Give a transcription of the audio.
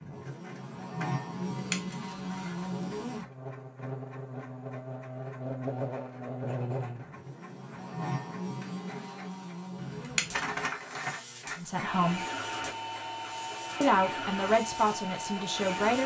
At home. Out, and the red spots on it seem to show brighter